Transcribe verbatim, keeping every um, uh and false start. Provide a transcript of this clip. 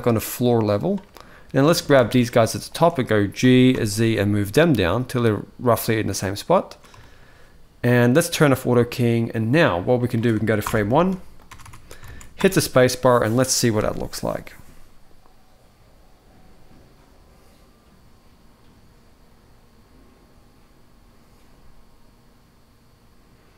on the floor level. Now let's grab these guys at the top and go G, Z, and move them down till they're roughly in the same spot. And let's turn off auto keying. And now what we can do, we can go to frame one, hit the space bar, and let's see what that looks like.